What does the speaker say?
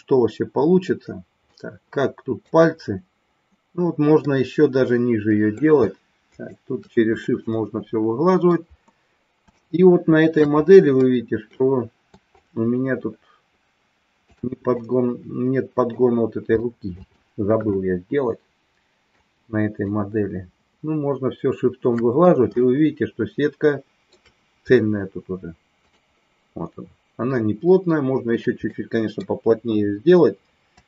что вообще получится. Так, как тут пальцы. Ну вот можно еще даже ниже ее делать. Так, тут через Shift можно все выглаживать. И вот на этой модели вы видите, что у меня тут нет подгона вот этой руки. Забыл я сделать на этой модели. Ну, можно все шрифтом выглаживать. И вы видите, что сетка цельная тут уже. Вот она. Она не плотная. Можно еще чуть-чуть, конечно, поплотнее сделать.